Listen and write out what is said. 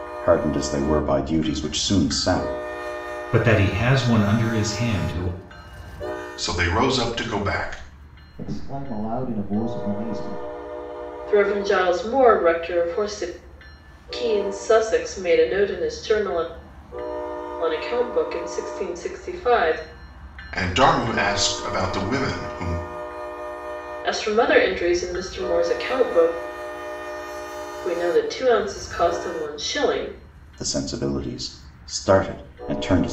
hardened as they were by duties which soon sap. But that he has one under his hand who... So they rose up to go back. Exclaimed aloud in a voice of amazement. The Reverend Giles Moore, rector of Horsted Keen, Sussex, made a note in his journal on account book in 1665. And Darnley asked about the women whom... As from other entries in Mr. Moore's account book, we know that 2 ounces cost him 1 shilling. The sensibilities started and turned